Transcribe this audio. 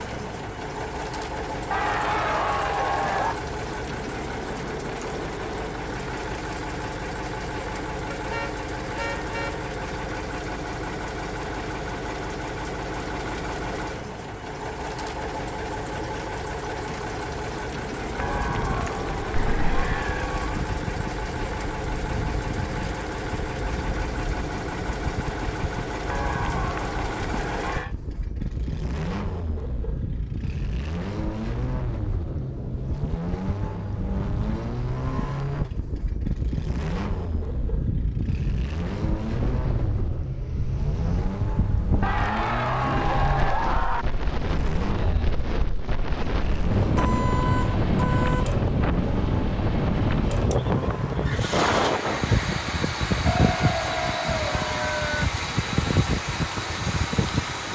(no speech)